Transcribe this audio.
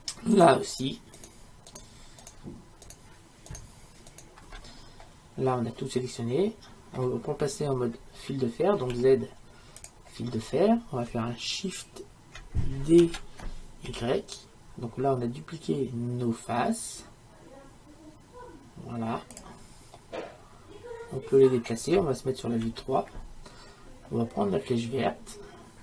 Là aussi. Là, on a tout sélectionné. On va passer en mode fil de fer. Donc Z, fil de fer. On va faire un Shift D, Y. Donc là, on a dupliqué nos faces. Voilà. On peut les déplacer. On va se mettre sur la vue 3. On va prendre la flèche verte.